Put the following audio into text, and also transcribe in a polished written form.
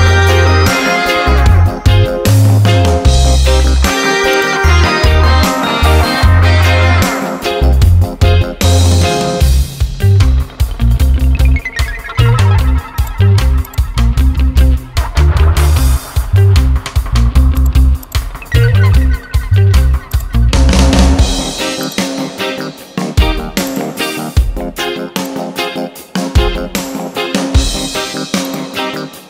(no speech)